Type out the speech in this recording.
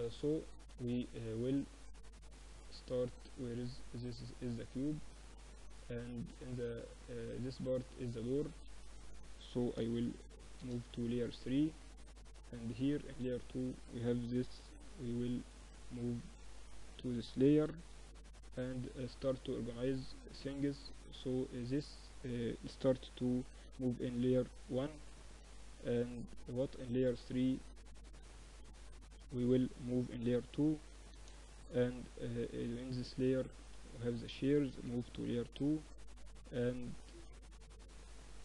So we will start where this is the cube, and in the this part is the door. So I will move to layer 3, and here in layer 2 we have this. We will move to this layer and start to organize things. So this start to move in layer 1, and what in layer 3 we will move in layer 2, and in this layer we have the shares, move to layer 2, and